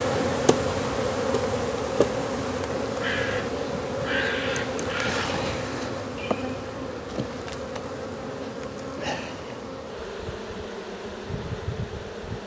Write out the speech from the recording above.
(no speech)